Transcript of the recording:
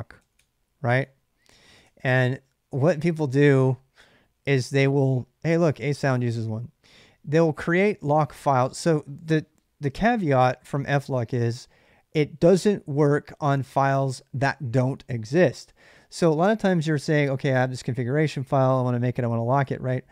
right? And what people do is they will, hey, look, Asound uses one. They will create lock files. So the caveat from FLock is it doesn't work on files that don't exist. So a lot of times you're saying, okay, I have this configuration file. I want to make it. I want to lock it, right?